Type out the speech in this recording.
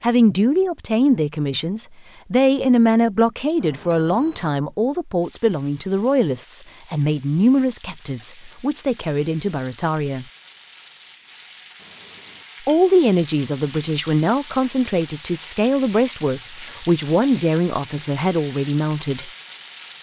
Having duly obtained their commissions, they in a manner blockaded for a long time all the ports belonging to the Royalists and made numerous captives, which they carried into Barataria. All the energies of the British were now concentrated to scale the breastwork, which one daring officer had already mounted.